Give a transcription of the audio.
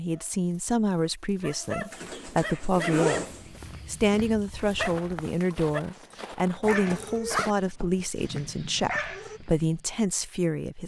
he had seen some hours previously at the Poivriere, standing on the threshold of the inner door and holding a full squad of police agents in check by the intense fury of his